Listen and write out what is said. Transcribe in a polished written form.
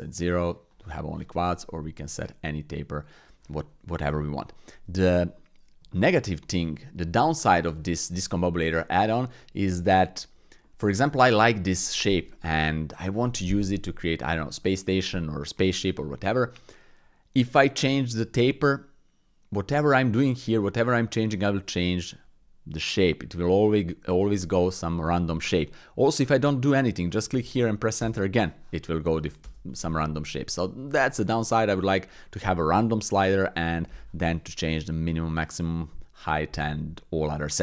0 to have only quads, or we can set any taper, whatever we want. The negative thing, the downside of this Discombobulator add-on is that, for example, I like this shape and I want to use it to create, I don't know, space station or spaceship or whatever. If I change the taper, whatever I'm doing here, whatever I'm changing, I will change the shape. It will always go some random shape. Also, if I don't do anything, just click here and press enter again, it will go some random shape. So that's the downside. I would like to have a random slider and then to change the minimum, maximum height and all other settings.